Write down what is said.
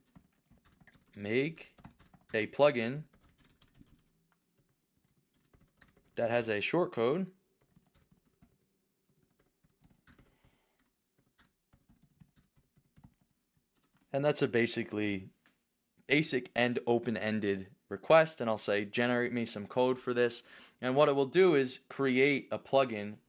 make a plugin that has a shortcode and that's a basically basic and open-ended request, and I'll say generate me some code for this, and what it will do is create a plugin